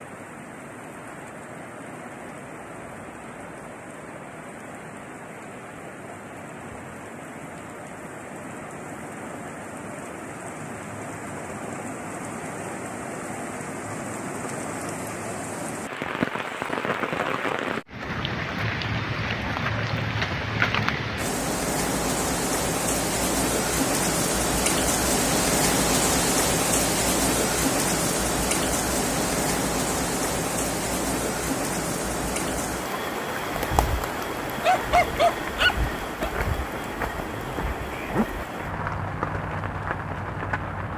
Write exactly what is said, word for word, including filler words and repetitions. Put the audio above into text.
(no speech)